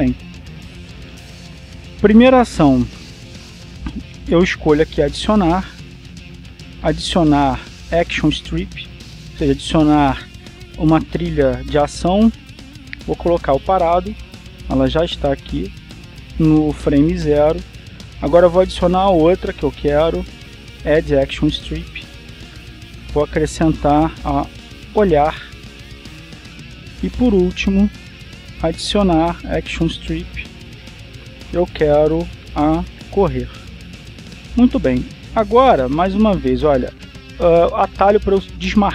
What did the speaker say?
Primeira ação, eu escolho aqui adicionar Action Strip, ou seja, adicionar uma trilha de ação. Vou colocar o parado, ela já está aqui no frame 0. Agora eu vou adicionar a outra que eu quero, Add Action Strip. Vou acrescentar a olhar e por último adicionar Action Strip. Eu quero a correr. Muito bem. Agora, mais uma vez, olha, atalho para eu desmarcar